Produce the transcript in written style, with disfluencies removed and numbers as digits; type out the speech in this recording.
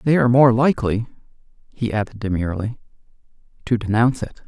they are more likely, he added demurely, to denounce it.